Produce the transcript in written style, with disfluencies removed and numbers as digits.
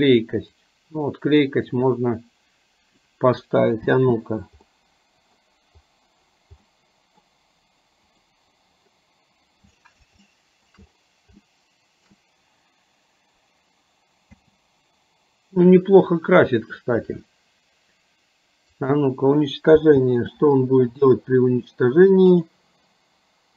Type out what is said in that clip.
Клейкость. Ну, вот клейкость можно поставить. А ну-ка. Ну, неплохо красит, кстати. А ну-ка, уничтожение. Что он будет делать при уничтожении?